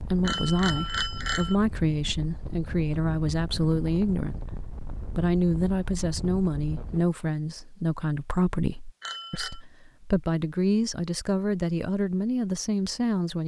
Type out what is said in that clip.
And what was I? Of my creation and creator I was absolutely ignorant. But I knew that I possessed no money, no friends, no kind of property. But by degrees I discovered that he uttered many of the same sounds when